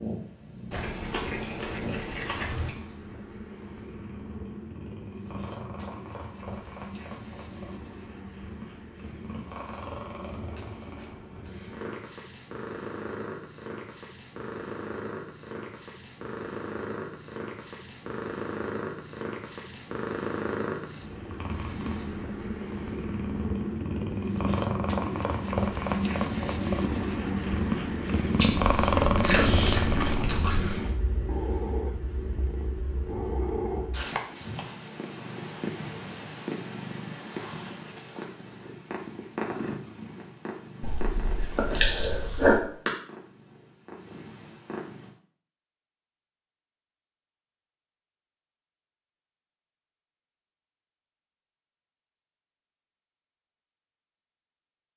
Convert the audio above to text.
(no speech)